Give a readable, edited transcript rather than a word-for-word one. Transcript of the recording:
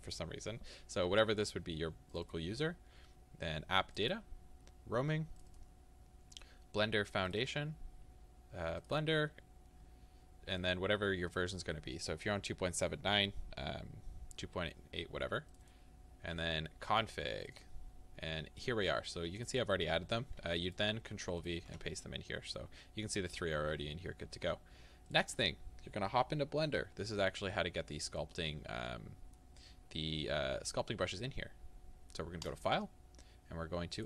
for some reason. So whatever this would be your local user, then app data, roaming, Blender Foundation, Blender, and then whatever your version is going to be. So if you're on 2.79, 2.8, whatever, and then config, and here we are. So you can see I've already added them. You then Control-V and paste them in here. So you can see the 3 are already in here, good to go. Next thing, you're going to hop into Blender. This is actually how to get the sculpting brushes in here. So we're going to go to File, and we're going to